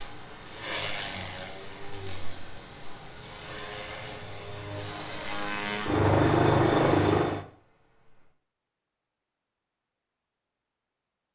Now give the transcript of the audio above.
(no speech)